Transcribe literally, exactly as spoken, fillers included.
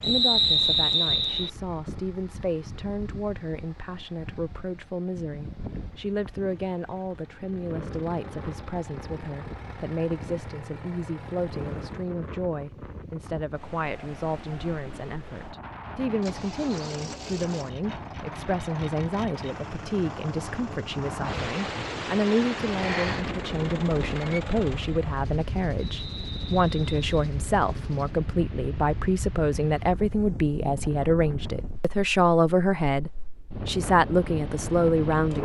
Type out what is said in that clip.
In the darkness of that night, she saw Stephen's face turn toward her in passionate, reproachful misery. She lived through again all the tremulous delights of his presence with her, that made existence an easy floating in a stream of joy, instead of a quiet, resolved endurance and effort. Stephen was continually, through the morning, expressing his anxiety at the fatigue and discomfort she was suffering, and alluded to landing into the change of motion and repose she would have in a carriage, wanting to assure himself more completely by presupposing that everything would be as he had arranged it. With her shawl over her head, she sat looking at the slowly rounding